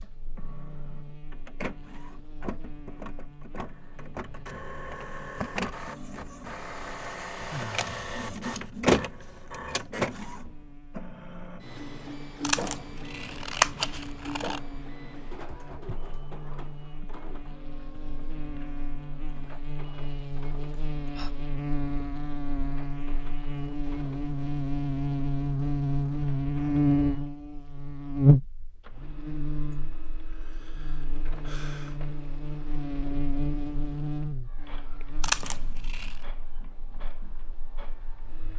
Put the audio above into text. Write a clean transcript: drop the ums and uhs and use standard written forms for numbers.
(no speech)